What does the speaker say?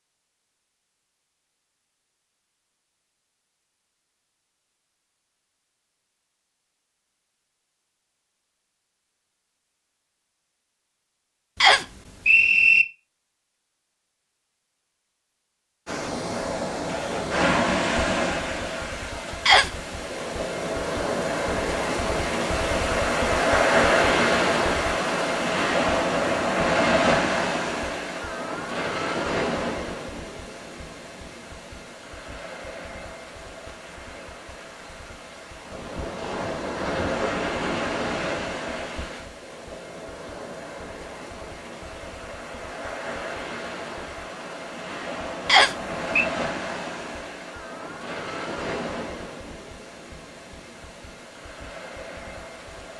(no speech)